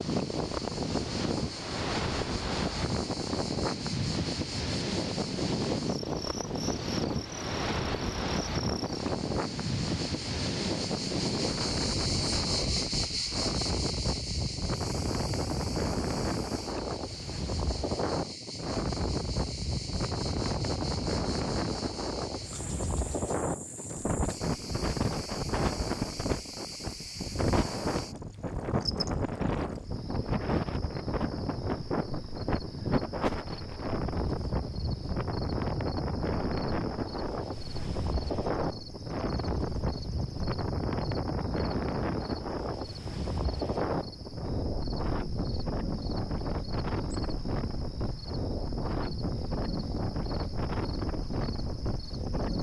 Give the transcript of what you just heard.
(no speech)